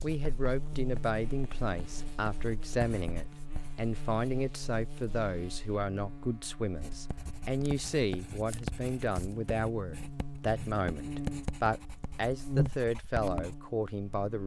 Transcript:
We had roped in a bathing place after examining it and finding it safe for those who are not good swimmers, and you see what has been done with our work that moment. But as the third fellow caught him by the